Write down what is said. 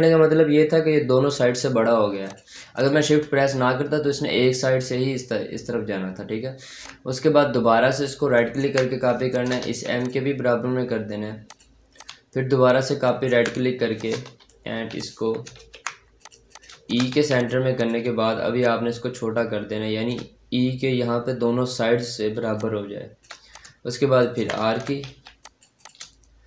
का मतलब ये था कि ये दोनों साइड से बड़ा हो गया। अगर मैं शिफ्ट प्रेस ना करता तो इसने एक साइड से ही इस तरफ जाना था, ठीक है। उसके बाद दोबारा से इसको राइट क्लिक करके कॉपी करना है, इस एम के भी बराबर में कर देना है। फिर दोबारा से कॉपी राइट क्लिक करके एंड इसको ई के सेंटर में करने के बाद अभी आपने इसको छोटा कर देना है, यानी ई के यहाँ पे दोनों साइड से बराबर हो जाए। उसके बाद फिर आर की